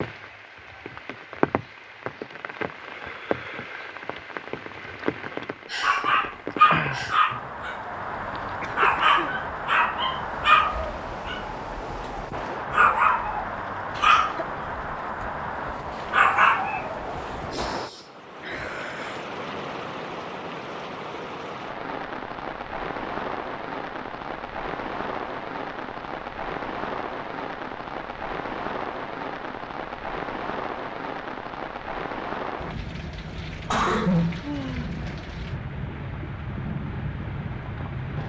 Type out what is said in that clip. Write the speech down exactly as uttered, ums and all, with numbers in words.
(no speech)